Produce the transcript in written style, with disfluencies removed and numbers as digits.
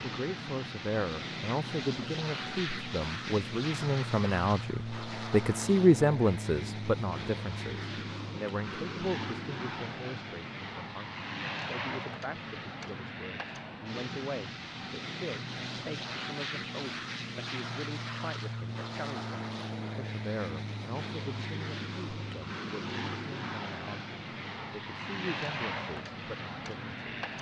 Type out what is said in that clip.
The great source of error, and also the beginning of truth to them, was reasoning from analogy. They could see resemblances, but not differences, and they were incapable of distinguishing illustration from function. So he was attracted to his words, and went away, but still spake to some of them both, that he was willing to fight with him, but challenged them. The source of error, and also the beginning of truth to them, was reasoning from analogy. They could see resemblances, but not differences.